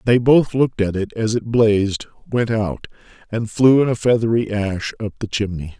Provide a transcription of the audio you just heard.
They both looked at it as it blazed, went out, and flew in a feathery ash up the chimney.